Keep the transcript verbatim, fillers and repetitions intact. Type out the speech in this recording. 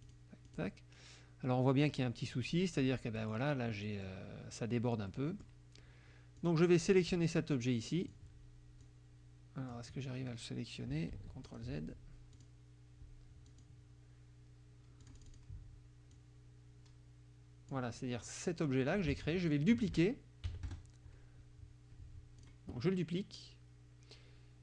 Tac, tac. Alors on voit bien qu'il y a un petit souci, c'est-à-dire que ben voilà, là j'ai, euh, ça déborde un peu. Donc je vais sélectionner cet objet ici. Alors est-ce que j'arrive à le sélectionner? contrôle Z. Voilà, c'est-à-dire cet objet-là que j'ai créé, je vais le dupliquer. Donc je le duplique.